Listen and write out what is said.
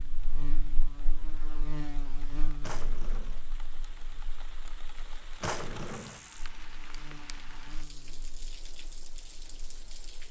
(no speech)